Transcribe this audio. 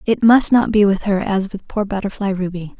It must not be with her as with poor Butterfly Ruby.